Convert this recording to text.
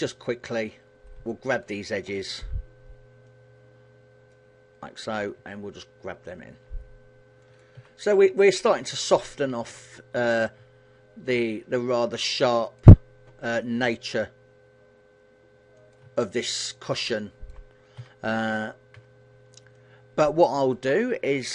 just quickly we'll grab these edges like so, and we'll just grab them in. So we're starting to soften off the rather sharp nature of this cushion. But what I'll do is